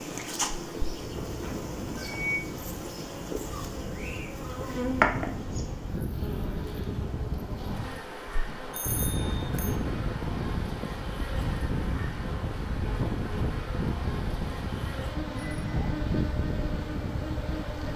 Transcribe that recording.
(no speech)